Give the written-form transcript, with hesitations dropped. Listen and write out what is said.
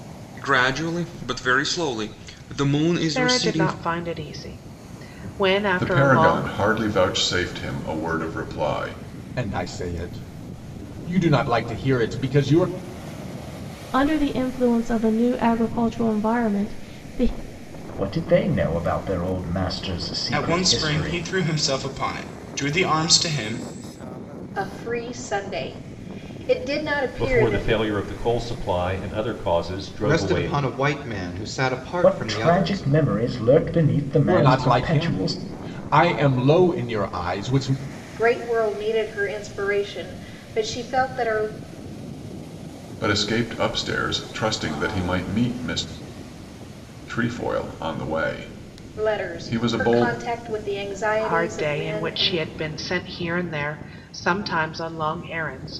Gradually, but very slowly, the moon is receding. Sarah did not find it easy. When, after the Paragon hardly vouchsafed him a word of reply. And I say it. You do not like to hear it because you are... Under the influence of a new agricultural environment, What did they know about their old master's secret At one spring history? He threw himself upon it, drew the arms to him. A free Sunday. It did not appear before the failure of the coal supply and other causes drove rested away upon a white man who sat apart from the others. What tragic memories lurk beneath the man's perpetuals? I am low in your eyes, which... Great World needed her inspiration, but she felt that her... But escaped upstairs, trusting that he might meet Miss Trefoil on the way. Letters. He was a bold... contact with the anxieties hard day in which she had been sent here and there, sometimes on long errands,